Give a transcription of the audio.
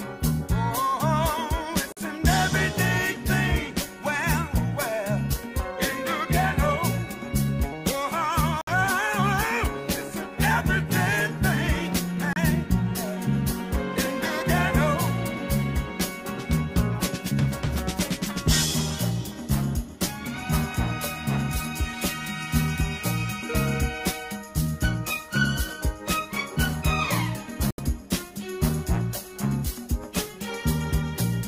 (no speech)